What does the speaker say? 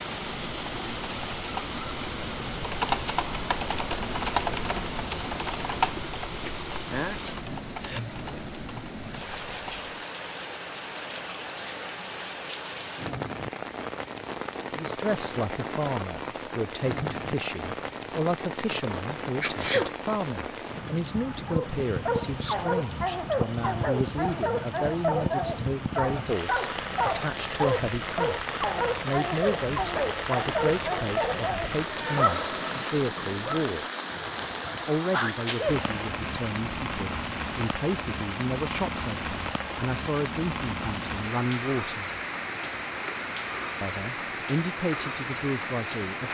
Hả? He's dressed like a farmer who had taken to fishing, or like a fisherman who had taken to farming, and his nautical appearance seemed strange to a man who was leading a very negligible grey horse attached to a heavy cart, made more weighty by the great coat of caked mud the vehicle wore. Already they were busy with returning people. In places even there were shops open, and I saw a drinking fountain running water. However, indicated to the bourgeoisie of